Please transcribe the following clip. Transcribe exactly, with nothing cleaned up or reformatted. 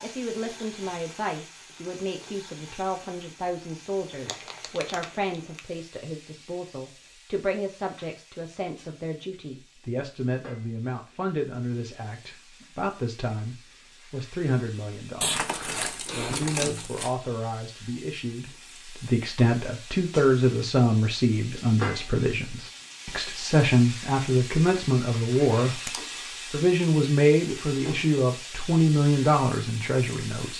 If you would listen to my advice, you would make use of the twelve hundred thousand soldiers which our friends have placed at his disposal to bring his subjects to a sense of their duty. The estimate of the amount funded under this act about this time was three hundred million dollars. Now, new notes were authorized to be issued to the extent of two-thirds of the sum received under its provisions. Next session, after the commencement of the war, provision was made for the issue of twenty million dollars in Treasury notes.